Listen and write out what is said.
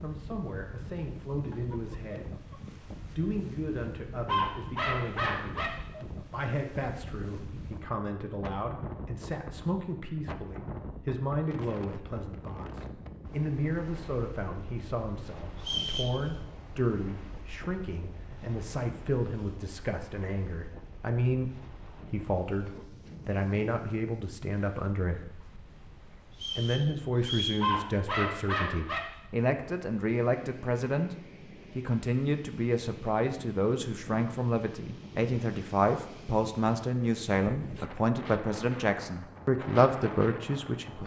From somewhere, a saying floated into his head. Doing good unto others is the only happiness. By heck, that's true, he commented aloud, and sat smoking peacefully, his mind aglow with pleasant thoughts. In the mirror of the soda fountain he saw himself, torn, dirty, shrinking, and the sight filled him with disgust and anger. I mean, he faltered, that I may not be able to stand up under it. And then his voice resumed its desperate certainty. Elected and re-elected president, he continued to be a surprise to those who shrank from levity. 1835, postmaster in New Salem, appointed by President Jackson. Frederick loved the virtues which he